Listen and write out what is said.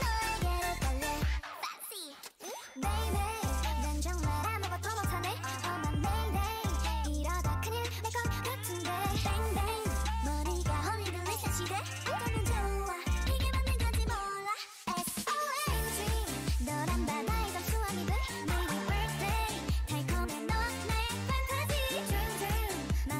너에게로 갈래 Fancy Baby 난 정말 아무것도 못하네 험한 맹댕 이러다 큰일 날 것 같은데 뱅뱅 머리가 허리를 사시대 어쩌면 좋아 이게 맞는 건지 몰라 SOS Dream 너란 바다의 잠수함이들 내일 birthday 달콤해 너 나의 fantasy Dream Dream